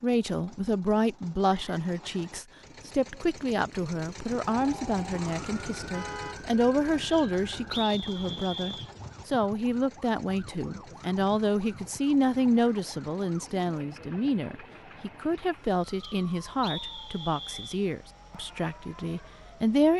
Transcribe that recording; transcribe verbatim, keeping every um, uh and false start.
Rachel, with a bright blush on her cheeks, stepped quickly up to her, put her arms about her neck and kissed her, and over her shoulder she cried to her brother. So he looked that way too, and although he could see nothing noticeable in Stanley's demeanor, he could have felt it in his heart to box his ears abstractedly, and there